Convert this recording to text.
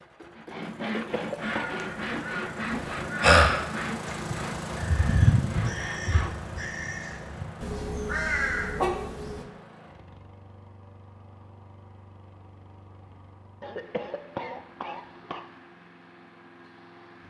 (no speech)